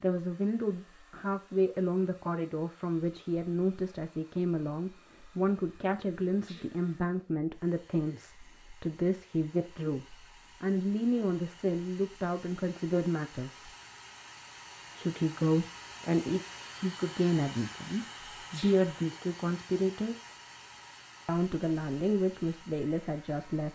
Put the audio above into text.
There was a window halfway along the corridor from which he had noticed as he came along one could catch a glimpse of the Embankment and the Thames. To this he withdrew, and leaning on the sill, looked out and considered matters. Should he go, and if he could gain admission, beard these two conspirators? Down to the landing which Miss Bayliss had just left.